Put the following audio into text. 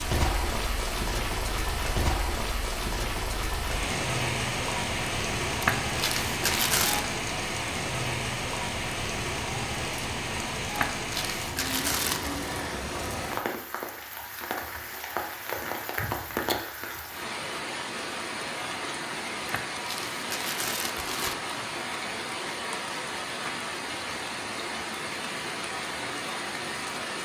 (no speech)